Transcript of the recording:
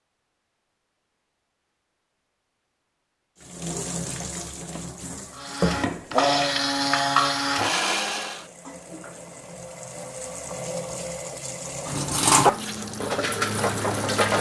(no speech)